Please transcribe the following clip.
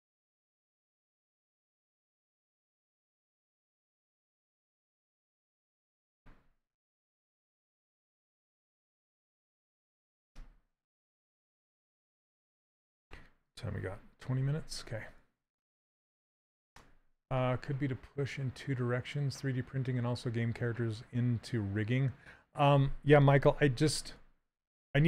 Time we got 20 minutes. Okay. Could be to push in two directions, 3D printing and also game characters into rigging. Yeah, Michael, I need